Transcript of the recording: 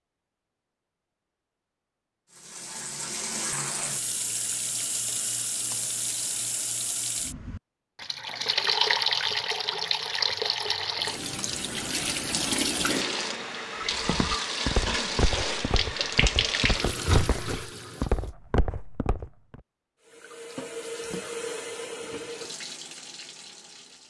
(no speech)